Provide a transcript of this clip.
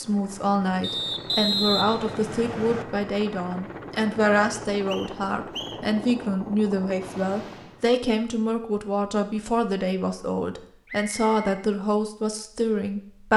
smooth all night, and were out of the thick wood by day-dawn. And whereas they rode hard, and Wiglund knew the ways well, they came to Mirkwood Water before the day was old, and saw that the host was stirring.